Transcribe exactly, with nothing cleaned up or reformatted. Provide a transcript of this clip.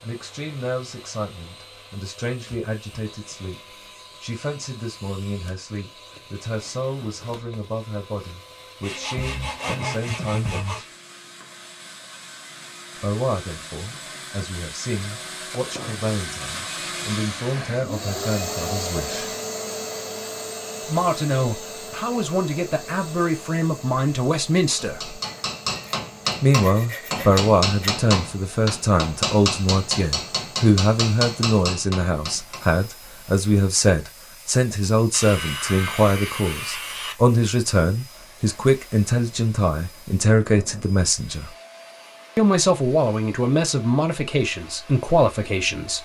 an extreme nervous excitement and a strangely agitated sleep. She fancied this morning in her sleep that her soul was hovering above her body, which she at the same time watched. Urwa, therefore, as we have seen, watched for Valentine and informed her of her grandfather's wish. Martineau, how is one to get the Avebury frame of mind to Westminster? Meanwhile, Barrois had returned for the first time to old Noirtier, who, having heard the noise in the house, had, as we have said, sent his old servant to inquire the cause. On his return, his quick, intelligent eye interrogated the messenger. I feel myself wallowing into a mess of modifications and qualifications.